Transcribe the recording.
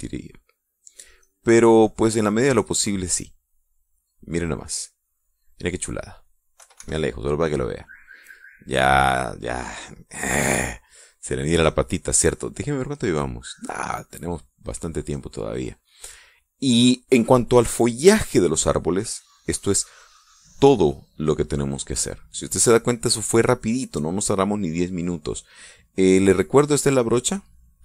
mentiría. Pero pues en la medida de lo posible sí. Miren nomás. Mira qué chulada. Me alejo, solo para que lo vea. Ya. Se le niega la patita, ¿cierto? Déjenme ver cuánto llevamos. Tenemos bastante tiempo todavía. Y en cuanto al follaje de los árboles, esto es todo lo que tenemos que hacer. Si usted se da cuenta, eso fue rapidito, no nos tardamos ni 10 minutos. Le recuerdo, esta es la brocha.